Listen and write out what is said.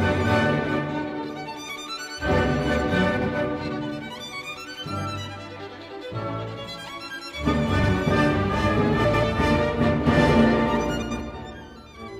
(no speech)